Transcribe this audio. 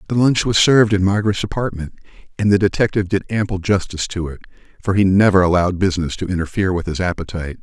The lunch was served in Margaret's apartment, and the detective did ample justice to it, for he never allowed business to interfere with his appetite.